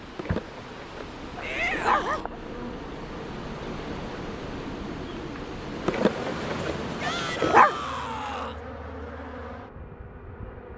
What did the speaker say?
(no speech)